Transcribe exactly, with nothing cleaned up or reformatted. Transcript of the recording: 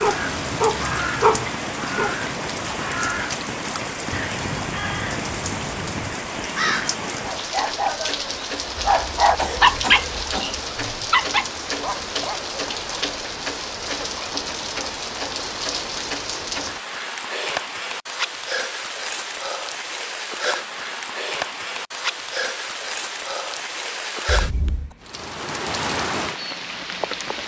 (no speech)